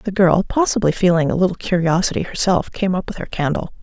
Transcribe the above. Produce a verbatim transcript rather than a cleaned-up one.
The girl, possibly feeling a little curiosity herself, came up with her candle.